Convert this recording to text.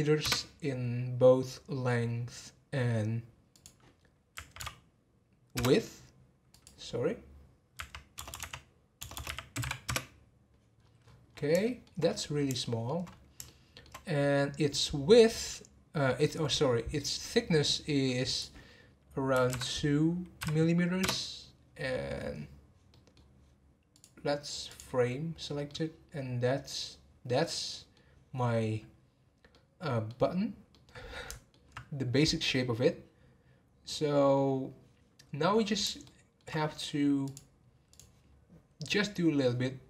meters in both length and width. Okay, that's really small. And its width, its thickness is around 2 millimeters. And let's frame select it, and that's my button, the basic shape of it. So now we just have to do a little bit